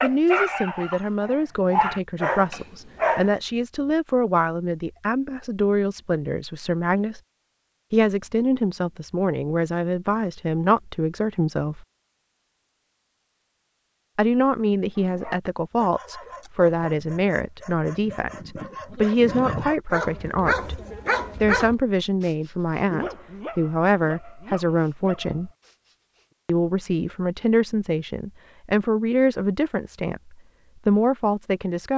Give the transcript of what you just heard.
The news is simply that her mother is going to take her to Brussels, and that she is to live for a while amid the ambassadorial splendors with Sir Magnus. He has extended himself this morning, whereas I have advised him not to exert himself. I do not mean that he has ethical faults, for that is a merit, not a defect, but he is not quite perfect in art. There is some provision made for my aunt, who, however, has her own fortune. He will receive from a tender sensation, and for readers of a different stamp, the more faults they can discover,